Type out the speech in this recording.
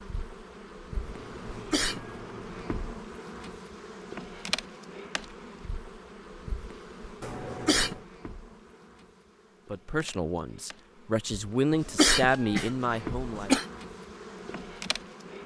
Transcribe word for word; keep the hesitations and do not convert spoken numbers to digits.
But personal ones, wretches willing to stab me in my home life.